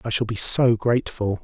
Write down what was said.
I shall be so grateful.